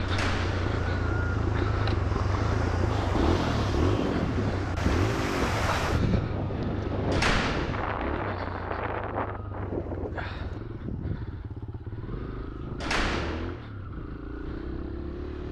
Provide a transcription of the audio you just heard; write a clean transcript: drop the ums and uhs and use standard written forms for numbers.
(no speech)